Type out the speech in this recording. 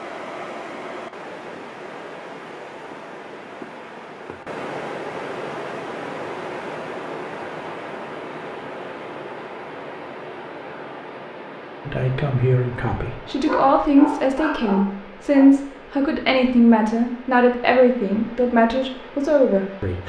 I come here and copy. She took all things as they came, since how could anything matter now that everything that mattered was over? Great.